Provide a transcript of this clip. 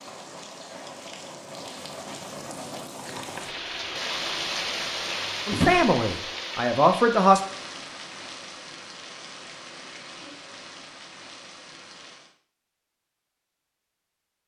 Family. I have offered the hospital.